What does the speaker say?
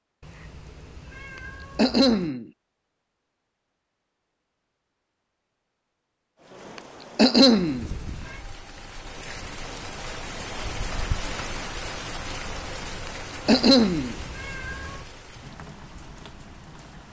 (no speech)